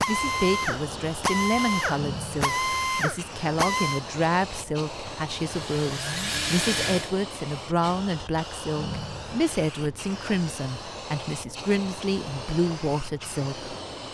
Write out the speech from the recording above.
Mrs. Baker was dressed in lemon-coloured silk, Mrs. Kellogg in a drab silk, ashes of rose, Mrs. Edwards in a brown and black silk, Miss Edwards in crimson, and Mrs. Grimsley in blue watered silk.